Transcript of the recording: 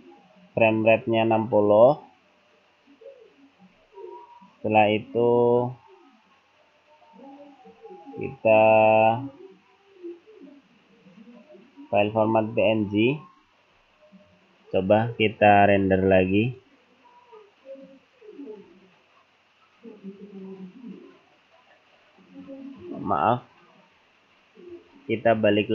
frame rate-nya 60. Setelah itu kita file format PNG, coba kita render lagi. Maaf, kita balik